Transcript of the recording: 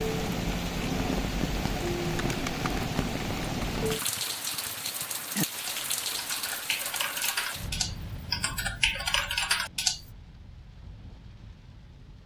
(no speech)